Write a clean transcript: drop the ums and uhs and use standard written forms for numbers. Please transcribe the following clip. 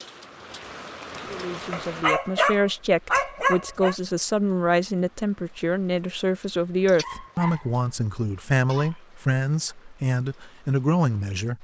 Simulations of the atmosphere is checked, which causes a sudden rise in the temperature near the surface of the Earth. Economic wants include family, friends, and, in a growing measure,